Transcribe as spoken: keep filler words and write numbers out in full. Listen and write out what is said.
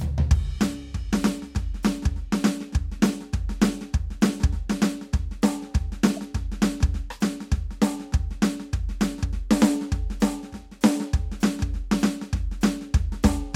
(no speech)